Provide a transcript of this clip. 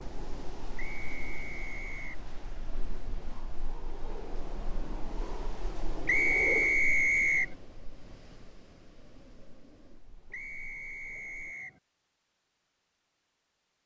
(no speech)